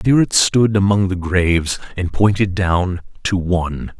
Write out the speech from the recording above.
Spirit stood among the graves and pointed down to one.